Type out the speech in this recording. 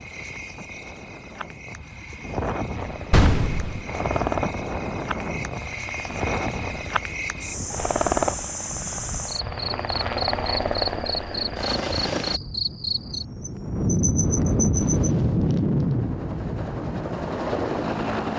(no speech)